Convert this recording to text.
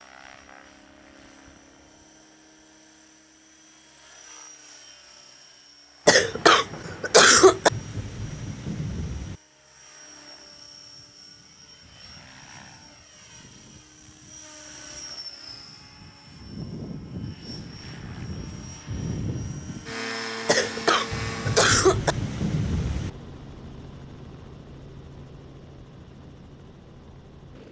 (no speech)